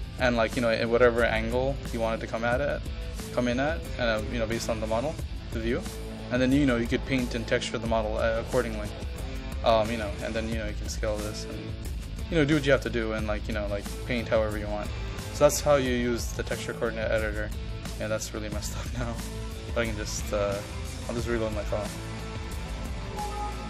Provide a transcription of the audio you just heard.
and like, you know, in whatever angle you want it to come in at, you know, based on the model, the view, and then, you know, you could paint and texture the model accordingly, you know, and then, you know, you can scale this and, you know, do what you have to do and, like, you know, like paint however you want. So that's how you use the texture coordinate editor. Yeah, that's really messed up now, but I can just I'll just reload my file.